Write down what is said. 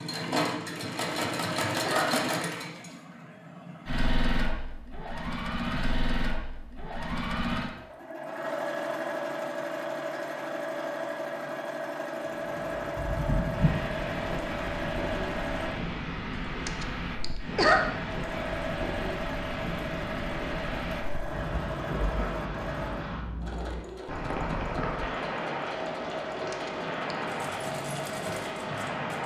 (no speech)